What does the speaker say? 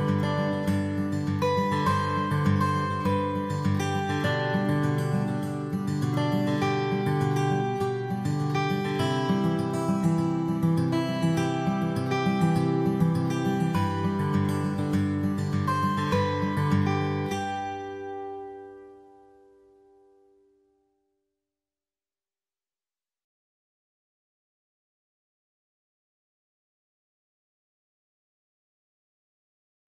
(no speech)